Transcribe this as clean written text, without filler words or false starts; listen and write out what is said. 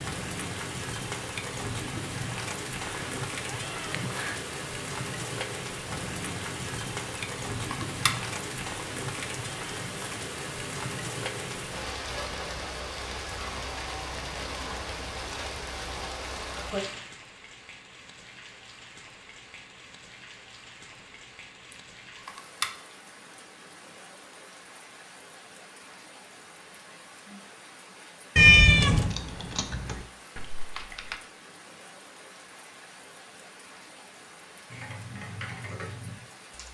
(no speech)